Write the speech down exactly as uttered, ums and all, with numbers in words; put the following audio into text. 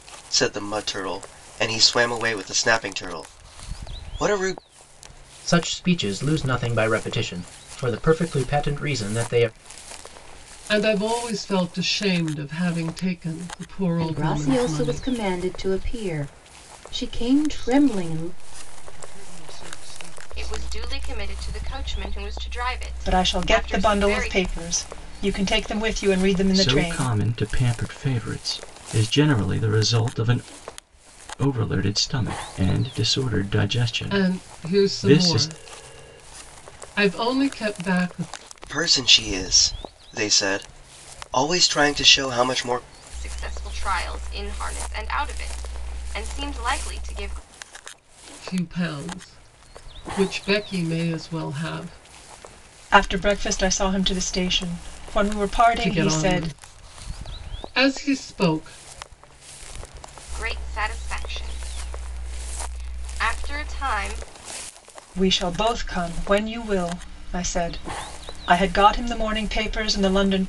said the Mud Turtle, and he swam away with the Snapping Turtle. What a rude... Such speeches lose nothing by repetition, for the perfectly patent reason that they are... And I've always felt ashamed of having taken the poor old woman's money. Graciosa was commanded to appear. She came trembling. It was duly committed to the coachman who was to drive it. But I shall get After the bundle of papers. You can take them with you and read them in the so train. So common to pampered favorites is generally the result of an overloaded stomach and disordered digestion. And here's some this more. Is... I've only kept back the person she is, they said, always trying to show how much more successful trials in harness and out of it, and seemed likely to give a few pounds, which Becky may as well have. After breakfast I saw him to the station. When we were parting, he said... With. As he spoke... Great satisfaction. After a time... We shall both come, when you will, I said. I had got him the morning papers and the London...